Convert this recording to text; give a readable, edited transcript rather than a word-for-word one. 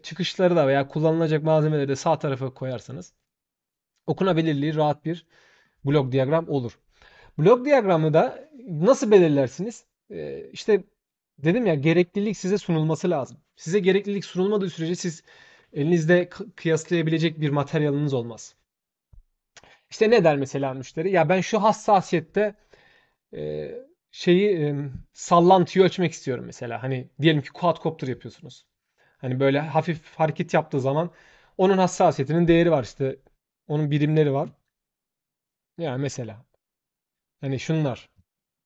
çıkışları da veya kullanılacak malzemeleri de sağ tarafa koyarsanız okunabilirliği rahat bir blok diyagram olur. Blok diyagramı da nasıl belirlersiniz? İşte dedim ya, gereklilik size sunulması lazım. Size gereklilik sunulmadığı sürece siz elinizde kıyaslayabilecek bir materyaliniz olmaz. İşte ne der mesela müşteri? Ya ben şu hassasiyette sallantıyı ölçmek istiyorum mesela. Hani diyelim ki quadcopter yapıyorsunuz. Hani böyle hafif hareket yaptığı zaman onun hassasiyetinin değeri var, işte onun birimleri var. Yani mesela hani şunlar